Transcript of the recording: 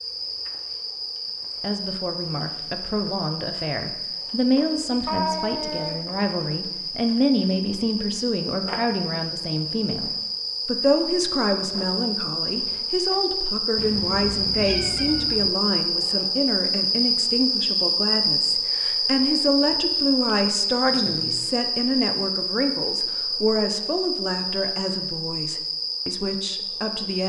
As before remarked, a prolonged affair. The males sometimes fight together in rivalry, and many may be seen pursuing or crowding round the same female. But though his cry was melancholy, his old puckered and wizen face seemed to be aligned with some inner and inextinguishable gladness, and his electric blue eyes, startlingly set in a network of wrinkles, were as full of laughter as a boy's, which, up to the